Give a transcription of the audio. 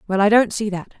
Well, I don't see that.